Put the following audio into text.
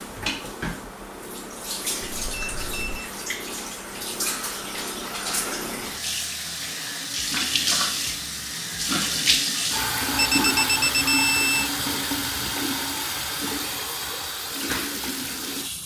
(no speech)